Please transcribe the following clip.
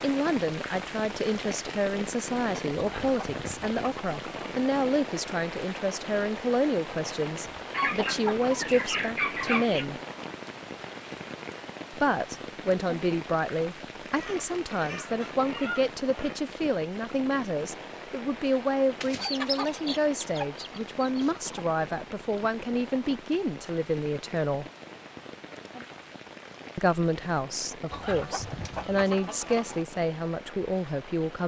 In London, I tried to interest her in society or politics and the opera, and now Luke is trying to interest her in colonial questions, but she always drifts back to men. But, went on Biddy brightly, I think sometimes that if one could get to the pitch of feeling nothing matters, it would be a way of reaching the letting go stage, which one must arrive at before one can even begin to live in the eternal. Government House, of course, and I need scarcely say how much we all hope you will come